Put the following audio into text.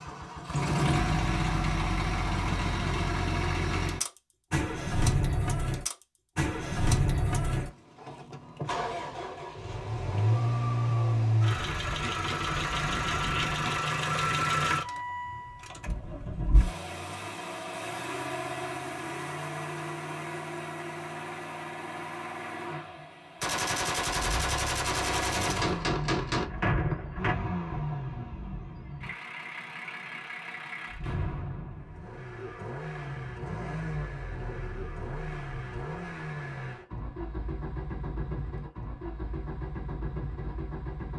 (no speech)